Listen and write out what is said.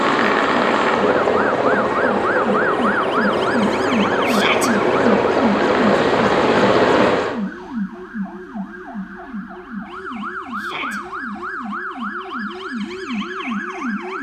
(no speech)